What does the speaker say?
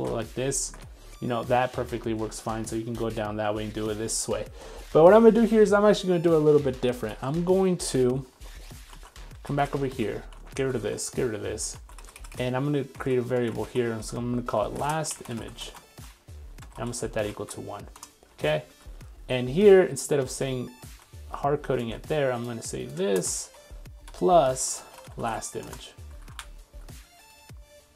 like this, you know, that perfectly works fine. So you can go down that way and do it this way. But what I'm gonna do here is I'm actually gonna do it a little bit different. I'm going to come back over here, get rid of this, and I'm gonna create a variable here. So I'm gonna call it last image. I'm gonna set that equal to 1, okay? And here, instead of saying hard coding it there, I'm gonna say this plus last image.